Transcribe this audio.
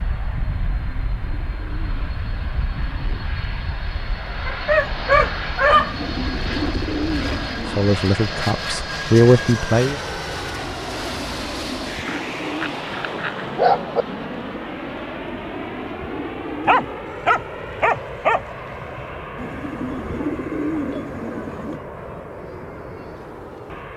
So those little cups here with me play.